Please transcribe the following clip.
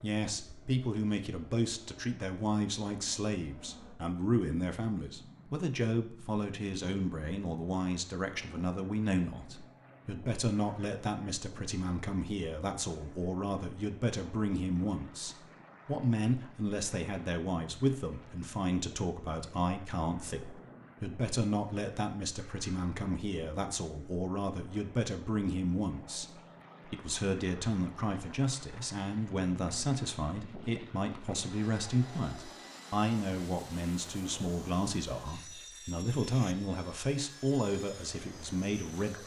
Yes, people who make it a boast to treat their wives like slaves and ruin their families. Whether Job followed his own brain or the wise direction of another, we know not. You'd better not let that Mr. Prettyman come here, that's all, or rather, you'd better bring him once. What men, unless they had their wives with them, can find to talk about, I can't think. You'd better not let that Mr. Prettyman come here, that's all, or rather, you'd better bring him once. It was her dear tongue that cried for justice, and when thus satisfied, it might possibly rest in quiet. I know what men's 2 small glasses are. In a little time you'll have a face all over as if it was made of red